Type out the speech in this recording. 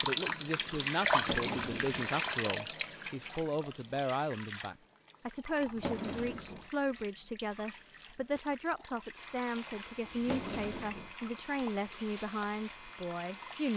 but it looks as if we've now completed the business after all. He's full over to Bear Island and back. I suppose we should have reached Slowbridge together, but that I dropped off at Stamford to get a newspaper and the train left me behind. Boy, you